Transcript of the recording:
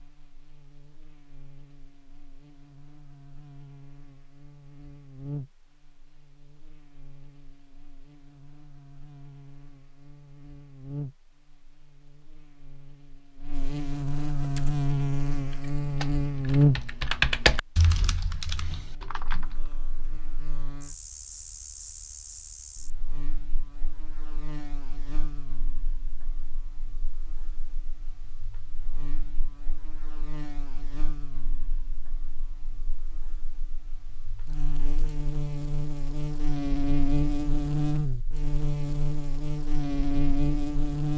(no speech)